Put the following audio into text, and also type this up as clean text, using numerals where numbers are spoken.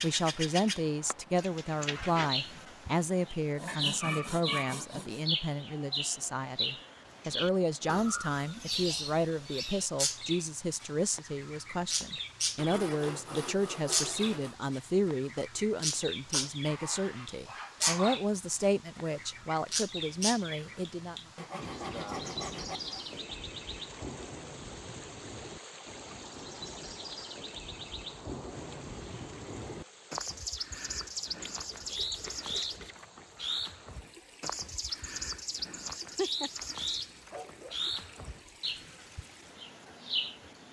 We shall present these, together with our reply, as they appeared on the Sunday programs of the Independent Religious Society. As early as John's time, if he is the writer of the epistle, Jesus' historicity was questioned. In other words, the church has proceeded on the theory that two uncertainties make a certainty. And what was the statement which, while it crippled his memory, it did not...